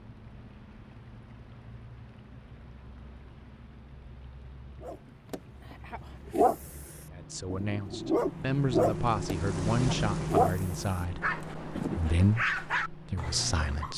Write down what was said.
So announced. Members of the posse heard one shot fired inside. And then there was silence.